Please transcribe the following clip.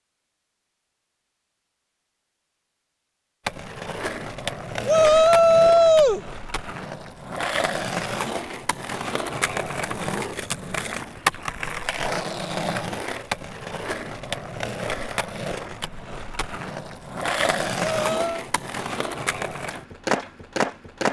(no speech)